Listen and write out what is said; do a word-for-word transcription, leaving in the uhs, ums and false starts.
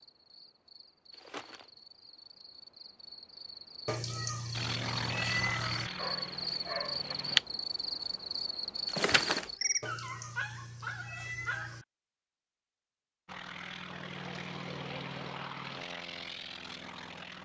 (no speech)